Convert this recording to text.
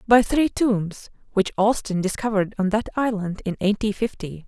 by 3 tombs which Austin discovered on that island in 1850.